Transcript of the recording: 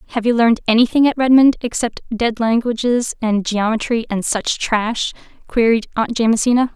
Have you learned anything at Redmond except dead languages and geometry and such trash? Queried Aunt Jamesina.